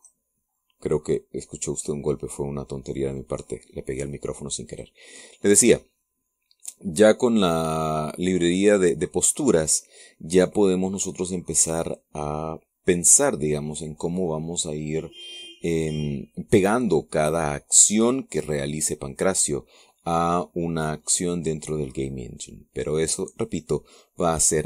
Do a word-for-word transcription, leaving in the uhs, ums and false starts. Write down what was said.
Creo que escuchó usted un golpe, fue una tontería de mi parte, le pegué al micrófono sin querer. Le decía, ya con la librería de, de posturas, ya podemos nosotros empezar a pensar, digamos, en cómo vamos a ir eh, pegando cada acción que realice Pancracio a una acción dentro del Game Engine. Pero eso, repito, va a ser